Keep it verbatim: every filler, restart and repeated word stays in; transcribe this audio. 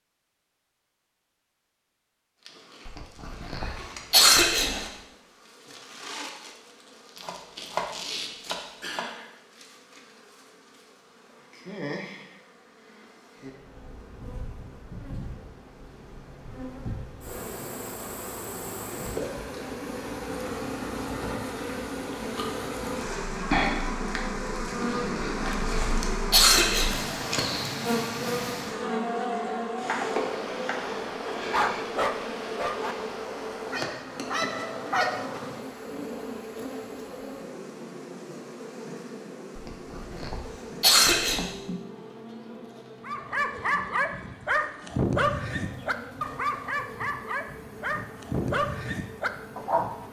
Okay.